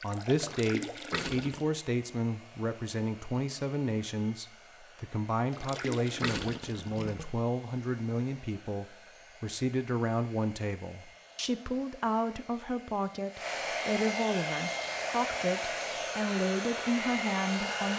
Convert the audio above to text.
On this date, 84 statesmen representing 27 nations, the combined population of which is more than 1,200 million people, were seated around one table. She pulled out of her pocket a revolver, cocked it, and laid it in her hand on